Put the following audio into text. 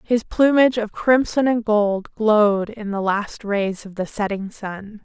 His plumage of crimson and gold glowed in the last rays of the setting sun.